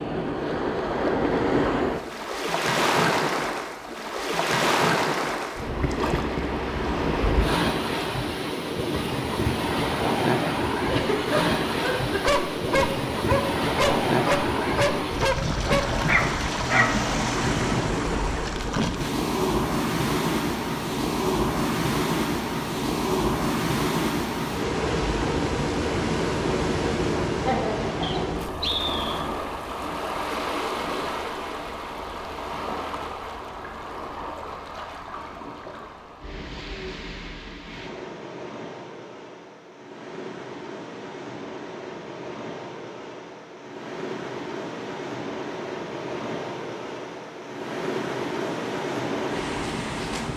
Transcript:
(no speech)